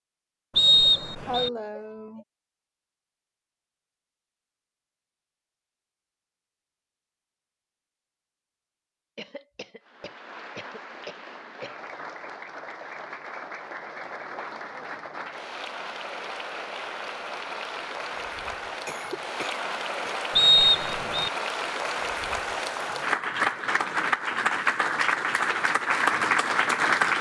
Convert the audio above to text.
Hello.